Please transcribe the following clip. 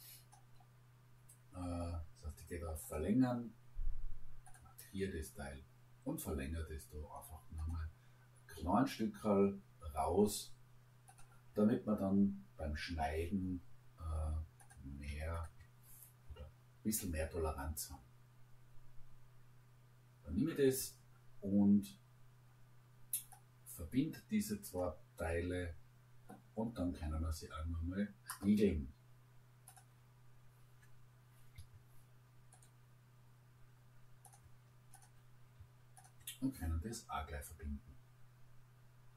Das heißt, ich gehe da auf Verlängern, markiere das Teil und verlängere das da einfach nochmal ein kleines Stückchen raus, damit man dann beim Schneiden mehr oder ein bisschen mehr Toleranz haben. Dann nehme ich das und verbinde diese zwei Teile und dann können wir sie irgendwann mal spiegeln. Und können das auch gleich verbinden.